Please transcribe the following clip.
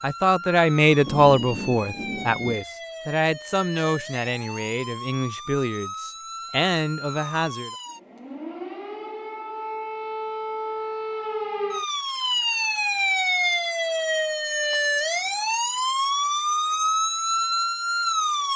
I thought that I made a tolerable fourth at whist, that I had some notion at any rate of English billiards, and of a hazard.